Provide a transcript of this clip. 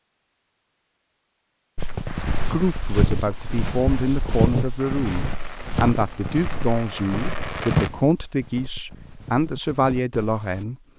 group was about to be formed in the corner of the room, and that the Duc d'Anjou, with the Comte de Guiche and the Chevalier de Lorraine,